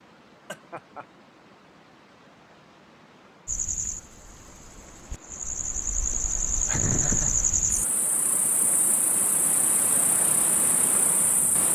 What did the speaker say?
(no speech)